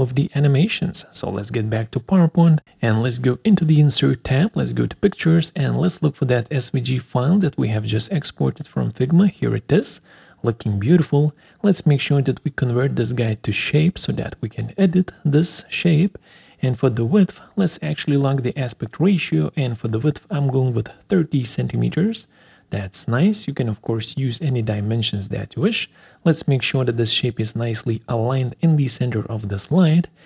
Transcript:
of the animations. So let's get back to PowerPoint and let's go into the Insert tab. Let's go to Pictures and let's look for that SVG file that we have just exported from Figma. Here it is, looking beautiful. Let's make sure that we convert this guy to shape so that we can edit this shape. And for the width, let's actually log the aspect ratio, and for the width I'm going with 30 centimeters. That's nice. You can of course use any dimensions that you wish. Let's make sure that this shape is nicely aligned in the center of the slide.